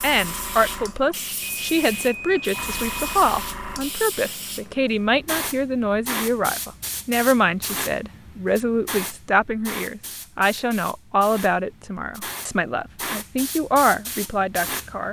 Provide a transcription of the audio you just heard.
And, artful puss, she had set Bridget to sweep the hall, on purpose, that Katy might not hear the noise of the arrival. "Never mind," she said, resolutely stopping her ears. "I shall know all about it tomorrow." "Yes, my love, I think you are," replied Dr. Carr.